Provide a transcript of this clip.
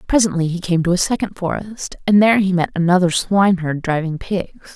Presently he came to a second forest, and there he met another swineherd driving pigs.